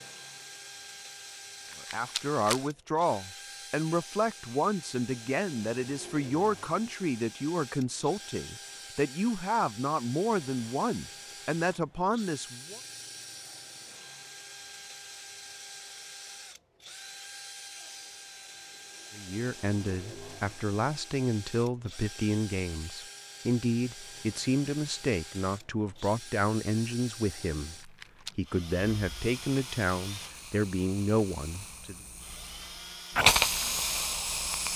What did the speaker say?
after our withdrawal, and reflect once and again that it is for your country that you are consulting, that you have not more than one, and that upon this one the year ended after lasting until the Pythian Games. Indeed, it seemed a mistake not to have brought down engines with him. He could then have taken the town, there being no one